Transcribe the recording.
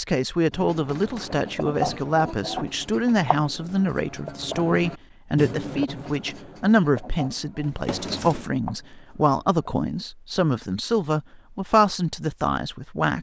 In this case we are told of a little statue of Æsculapius which stood in the house of the narrator of the story, and at the feet of which a number of pence had been placed as offerings, while other coins, some of them silver, were fastened to the thighs with wax.